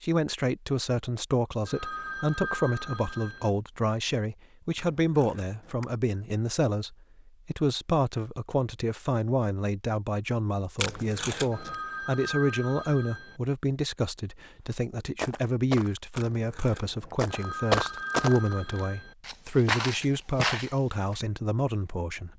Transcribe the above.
She went straight to a certain store closet and took from it a bottle of old dry sherry which had been brought there from a bin in the cellars. It was part of a quantity of fine wine laid down by John Mallathorpe years before, and its original owner would have been disgusted to think that it should ever be used for the mere purpose of quenching thirst. The woman went away, through the disused part of the old house into the modern portion,